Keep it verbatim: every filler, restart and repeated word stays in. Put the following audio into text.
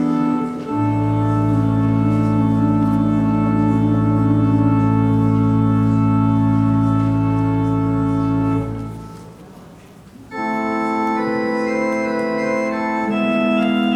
(no speech)